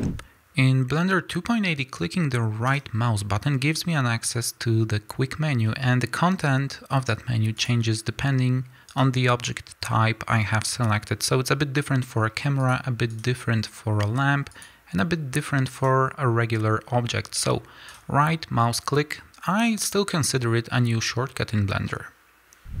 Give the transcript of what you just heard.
In Blender 2.80, clicking the right mouse button gives me an access to the quick menu, and the content of that menu changes depending on the object type I have selected. So it's a bit different for a camera, a bit different for a lamp, and a bit different for a regular object. So right mouse click, I still consider it a new shortcut in Blender.